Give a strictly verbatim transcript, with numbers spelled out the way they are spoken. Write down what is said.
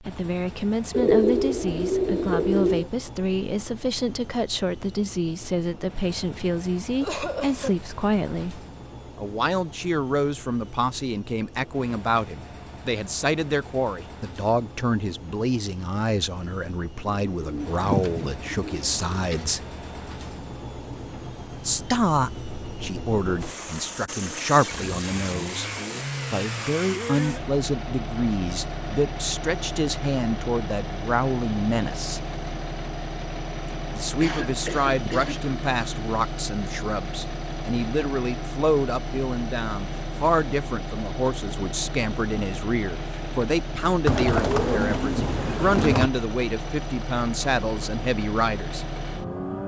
At the very commencement of the disease, a globule of A P O S three is sufficient to cut short the disease so that the patient feels easy and sleeps quietly. A wild cheer rose from the posse and came echoing about him. They had sighted their quarry. The dog turned his blazing eyes on her and replied with a growl that shook his sides. "Stop," she ordered, and struck him sharply on the nose. By very unpleasant degrees, Vic stretched his hand toward that growling menace. The sweep of his stride brushed him past rocks and shrubs, and he literally flowed uphill and down, far different from the horses which scampered in his rear, for they pounded the earth with their efforts, grunting under the weight of fifty-pound saddles and heavy riders.